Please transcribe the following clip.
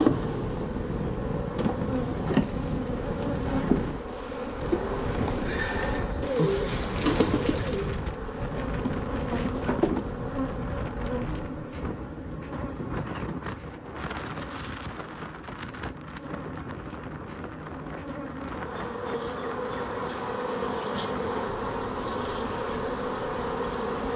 (no speech)